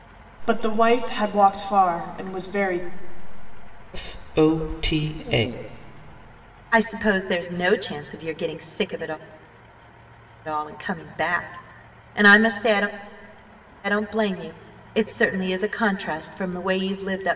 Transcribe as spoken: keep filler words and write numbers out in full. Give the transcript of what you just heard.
But the wife had walked far, and was very... F O T A. I suppose there's no chance of your getting sick of it all and coming back. And I must say I don't, I don't blame you. It certainly is a contrast from the way you've lived up